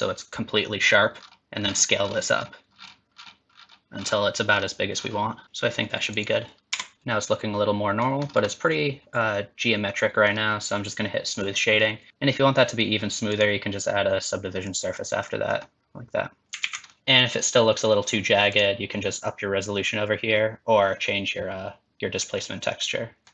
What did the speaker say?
so it's completely sharp, and then scale this up until it's about as big as we want. So I think that should be good. Now it's looking a little more normal, but it's pretty geometric right now, so I'm just going to hit smooth shading. And if you want that to be even smoother, you can just add a subdivision surface after that, like that. And if it still looks a little too jagged, you can just up your resolution over here or change your displacement texture.